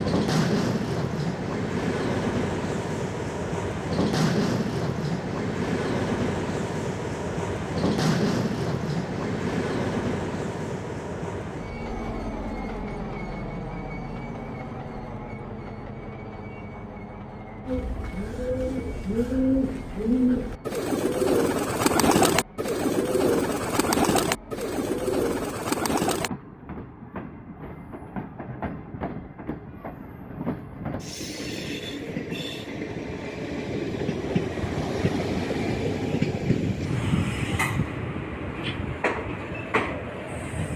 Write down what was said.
(no speech)